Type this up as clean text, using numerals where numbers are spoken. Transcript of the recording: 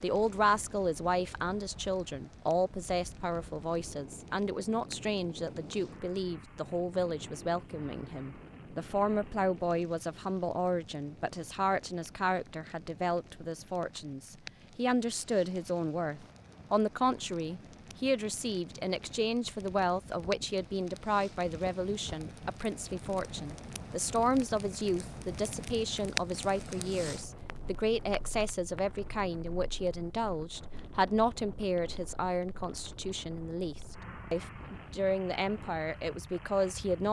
The old rascal, his wife, and his children all possessed powerful voices, and it was not strange that the Duke believed the whole village was welcoming him. The former ploughboy was of humble origin, but his heart and his character had developed with his fortunes. He understood his own worth. On the contrary, he had received, in exchange for the wealth of which he had been deprived by the revolution, a princely fortune. The storms of his youth, the dissipation of his riper years, the great excesses of every kind in which he had indulged, had not impaired his iron constitution in the least. During the Empire, it was because he had not